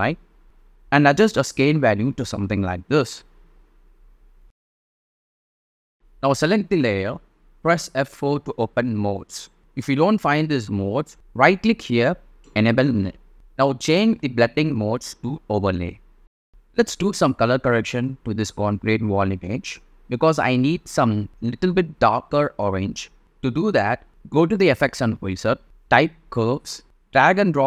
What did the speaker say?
right? And adjust a scale value to something like this. Now select the layer, press F4 to open modes. If you don't find these modes, right click here, enable it. Now change the blending modes to overlay. Let's do some color correction to this concrete wall image because I need some little bit darker orange. To do that, go to the effects and wizard, type curves, drag and drop